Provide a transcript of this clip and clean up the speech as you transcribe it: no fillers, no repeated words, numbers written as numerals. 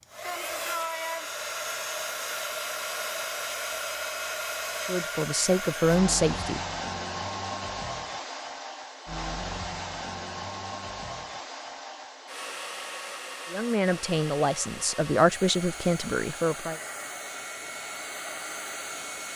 For the sake of her own safety. The young man obtained the license of the Archbishop of Canterbury for a private.